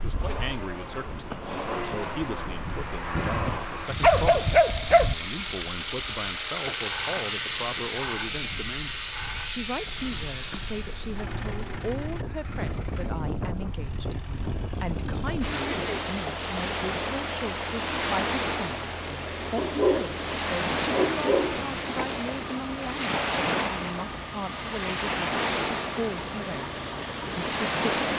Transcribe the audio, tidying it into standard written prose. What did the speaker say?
was quite angry with circumstances, so heedlessly inflicting on Darla a second trouble. The needful one inflicted by himself was called at the proper order of events demanded. She writes me word to say that she has told all her friends that I am engaged to you, and kindly requests me to make good Lord Schultz's private confidence. But still, such as you are to pass 5 years among the animals, you must answer the lady's letter with full correct, since this fits